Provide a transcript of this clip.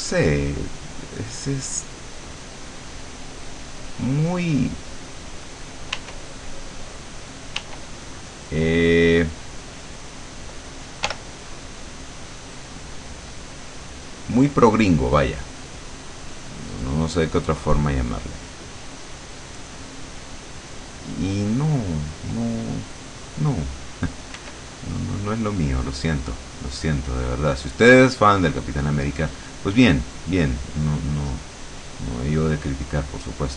sé, es muy... muy pro gringo, vaya. No sé de qué otra forma llamarle. Y no es lo mío, lo siento de verdad. Si usted es fan del Capitán América, pues bien, no yo de criticar, por supuesto.